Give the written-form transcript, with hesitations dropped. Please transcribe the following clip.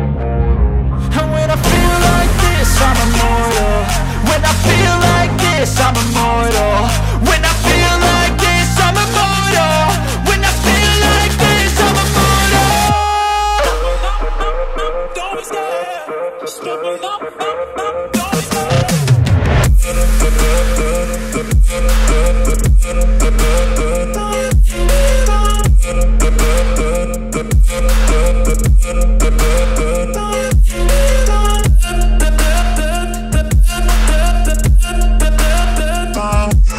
And when I feel like this, I'm immortal. When I feel like this, I'm immortal. When I feel like this, I'm immortal. When I feel like this, I'm immortal. Don't stop, stepping up, don't stop.